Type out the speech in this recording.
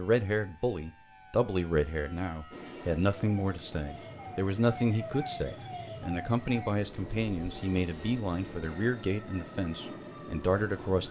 The red-haired bully, doubly red-haired now, had nothing more to say. There was nothing he could say, and accompanied by his companions, he made a beeline for the rear gate in the fence and darted across